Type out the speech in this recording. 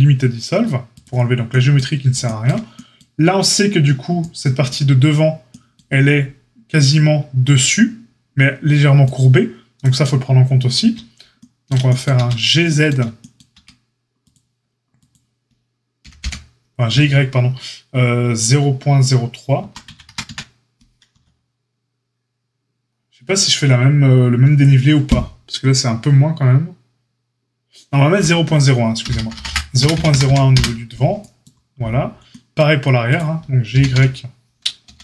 Limited Dissolve, pour enlever donc la géométrie qui ne sert à rien. Là, on sait que du coup, cette partie de devant, elle est quasiment dessus, mais légèrement courbée. Donc ça, il faut le prendre en compte aussi. Donc on va faire un GZ, enfin GY, pardon, 0.03. Je sais pas si je fais le même dénivelé ou pas, parce que là c'est un peu moins quand même. Non, on va mettre 0.01, excusez-moi. 0.01 au niveau du devant, voilà. Pareil pour l'arrière, hein. Donc GY